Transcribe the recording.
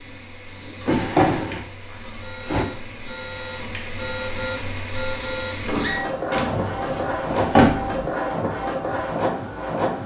(no speech)